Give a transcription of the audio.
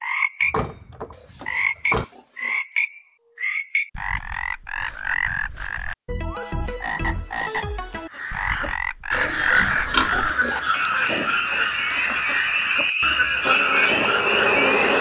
(no speech)